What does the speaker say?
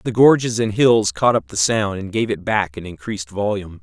The gorges and hills caught up the sound and gave it back an increased volume.